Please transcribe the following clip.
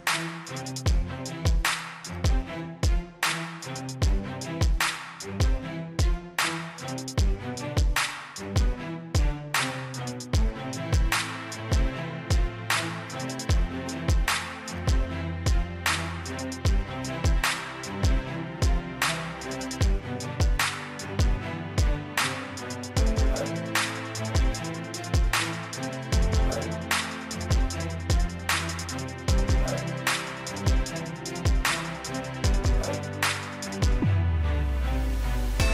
(no speech)